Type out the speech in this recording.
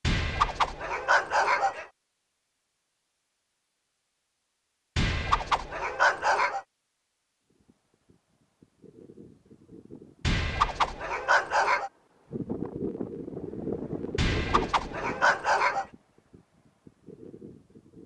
(no speech)